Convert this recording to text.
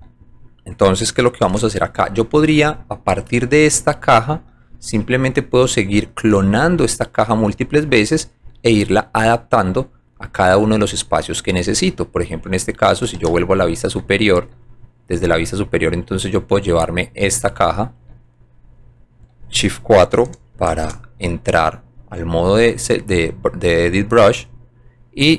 Entonces, ¿qué es lo que vamos a hacer acá? Yo podría, a partir de esta caja, simplemente puedo seguir clonando esta caja múltiples veces e irla adaptando a cada uno de los espacios que necesito. Por ejemplo, en este caso, si yo vuelvo a la vista superior, desde la vista superior, entonces yo puedo llevarme esta caja, Shift 4, para entrar al modo de Edit Brush, y